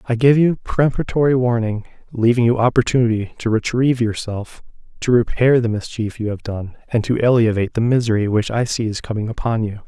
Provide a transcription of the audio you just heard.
I give you peremptory warning, leaving you opportunity to retrieve yourself, to repair the mischief you have done, and to alleviate the misery which I see is coming upon you.